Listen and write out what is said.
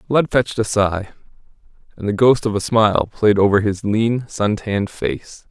Lud fetched a sigh, and the ghost of a smile played over his lean, sun-tanned face.